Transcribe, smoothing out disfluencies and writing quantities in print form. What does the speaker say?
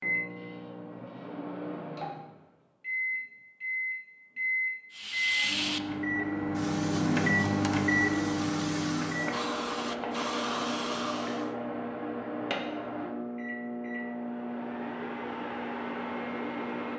(no speech)